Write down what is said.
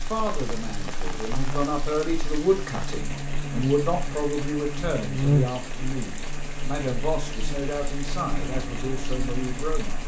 father, the man told him, had gone up early to the wood cutting and would not probably return till the afternoon. Madame Voss was no doubt inside, as was also Marie Bromar.